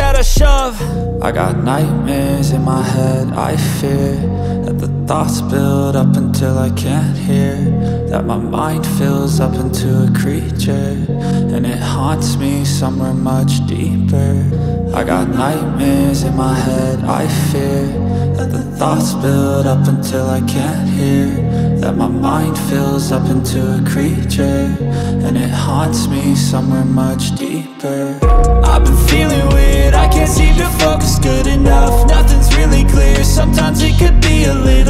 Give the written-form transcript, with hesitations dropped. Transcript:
that I shove. I got nightmares in my head, I fear that the thoughts build up until I can't hear, that my mind fills up into a creature, and it haunts me somewhere much deeper. I got nightmares in my head, I fear that the thoughts build up until I can't hear, that my mind fills up into a creature, and it haunts me somewhere much deeper. I've been feeling weird, I can't seem to focus good enough. Nothing's really clear, sometimes it could be a little